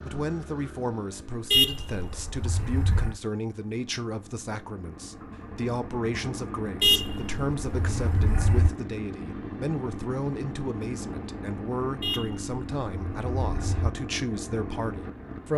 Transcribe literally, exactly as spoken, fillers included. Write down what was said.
But when the reformers proceeded thence to dispute concerning the nature of the sacraments, the operations of grace, the terms of acceptance with the deity, men were thrown into amazement and were, during some time, at a loss how to choose their party.